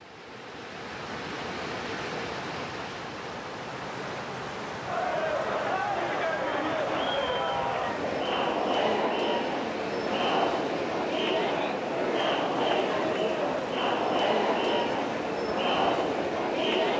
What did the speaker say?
(no speech)